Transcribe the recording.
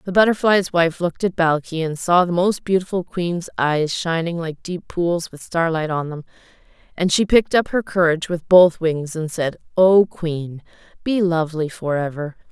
The butterfly's wife looked at Balki and saw the most beautiful queen's eyes shining like deep pools with starlight on them. And she picked up her courage with both wings and said, "O Queen, be lovely forever."